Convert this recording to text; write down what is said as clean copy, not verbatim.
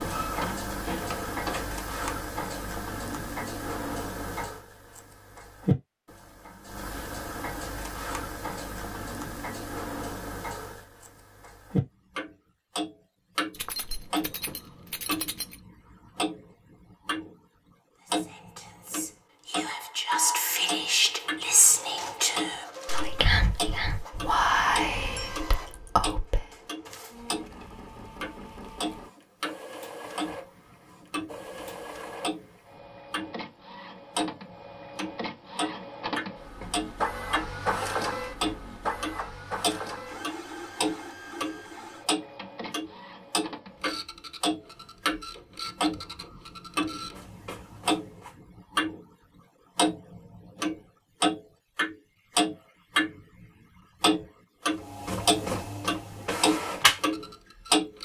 (no speech)